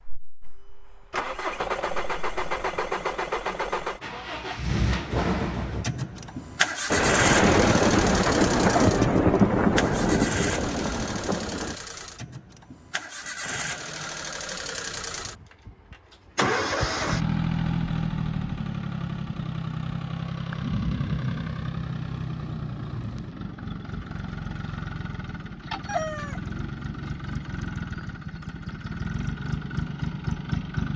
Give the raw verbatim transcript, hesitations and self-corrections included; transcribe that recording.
(no speech)